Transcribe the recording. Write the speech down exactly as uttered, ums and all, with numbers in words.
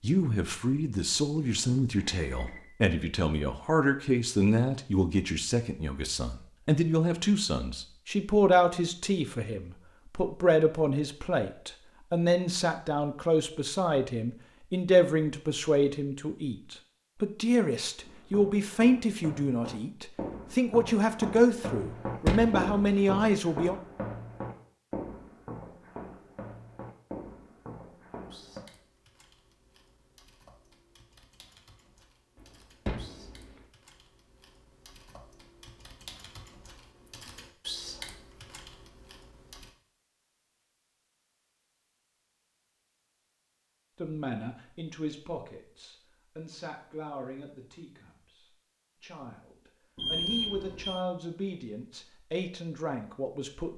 You have freed the soul of your son with your tail. And if you tell me a harder case than that, you will get your second youngest son. And then you'll have two sons. She poured out his tea for him, put bread upon his plate, and then sat down close beside him, endeavouring to persuade him to eat. But dearest, you will be faint if you do not eat. Think what you have to go through. Remember how many eyes will be on... manner into his pockets and sat glowering at the teacups. Child, and he with a child's obedience ate and drank what was put